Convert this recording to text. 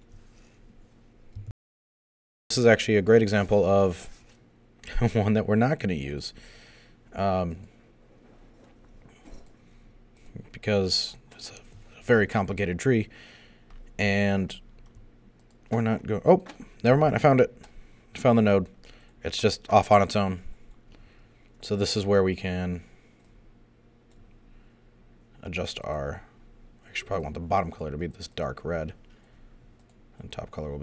This is actually a great example of one that we're not going to use. Because it's a very complicated tree. And we're not going... Oh, never mind. I found it. I found the node. It's just off on its own. So this is where we can adjust our... I actually probably want the bottom color to be this dark red. And top color will be